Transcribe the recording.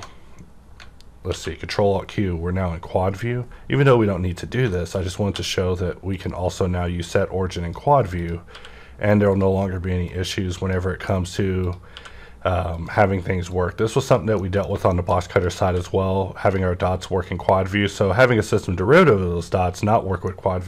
let's see, Control-Alt-Q, we're now in quad view. Even though we don't need to do this, I just wanted to show that we can also now use set origin in quad view, and there will no longer be any issues whenever it comes to having things work. This was something that we dealt with on the box cutter side as well, having our dots work in quad view. So having a system derivative of those dots not work with quad